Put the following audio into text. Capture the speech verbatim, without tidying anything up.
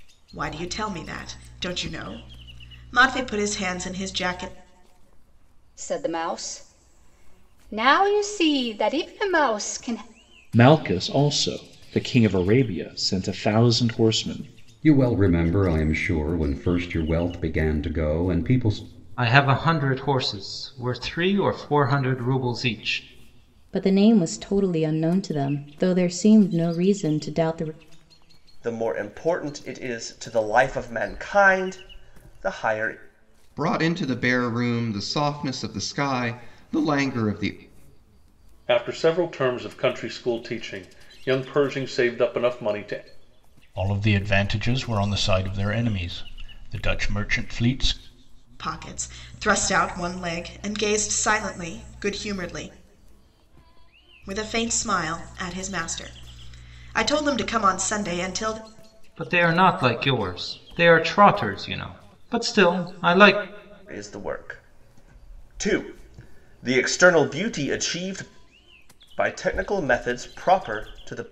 Why do you tell me that? Don't you know? Matvey put his hands in his jacket, said the mouse. Now you see that if a mouse can... Malchus also, the king of Arabia, sent a thousand horsemen. You well remember, I am sure, when first your wealth began to go, and people... I have a hundred horses, worth three or four hundred rubles each. But the name was totally unknown to them, though there seemed no reason to doubt the... The more important it is to the life of mankind, the higher... Brought into the bare room the softness of the sky, the languor of the... After several terms of country school teaching, young Pershing saved up enough money to... All of the advantages were on the side of their enemies. The Dutch merchant fleets... Pockets, thrust out one leg, and gazed silently, good-humoredly, with a faint smile, at his master. I told them to come on Sunday until... But they are not like yours. They are trotters, you know. But still, I like... Is the work. Two, the external beauty achieved by technical methods proper to the...